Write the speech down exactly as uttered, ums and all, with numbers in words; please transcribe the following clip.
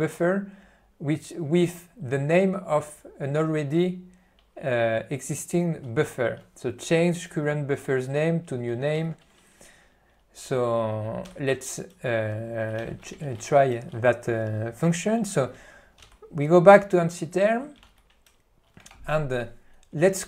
buffer which, with the name of an already uh, existing buffer. So change current buffer's name to new name. So let's uh, try that uh, function. So we go back to ANSI term and uh, let's